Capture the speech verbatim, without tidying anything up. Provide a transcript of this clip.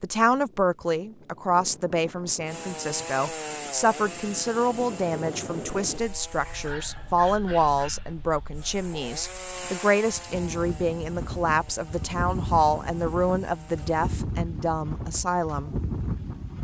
The town of Berkeley, across the bay from San Francisco, suffered considerable damage from twisted structures, fallen walls, and broken chimneys, the greatest injury being in the collapse of the town hall and the ruin of the deaf and dumb asylum.